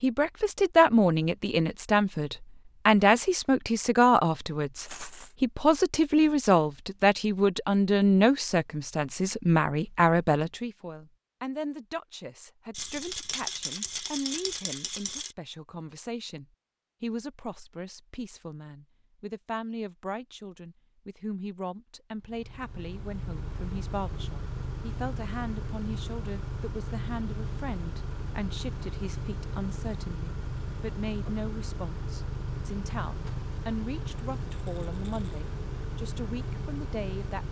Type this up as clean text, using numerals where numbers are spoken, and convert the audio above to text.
He breakfasted that morning at the inn at Stamford, and as he smoked his cigar afterwards, he positively resolved that he would under no circumstances marry Arabella Trefoil. And then the Duchess had striven to catch him and lead him into special conversation. He was a prosperous, peaceful man, with a family of bright children with whom he romped and played happily when home from his barber shop. He felt a hand upon his shoulder that was the hand of a friend, and shifted his feet uncertainly, but made no response. In town, and reached Rufford Hall on the Monday, just a week from the day of that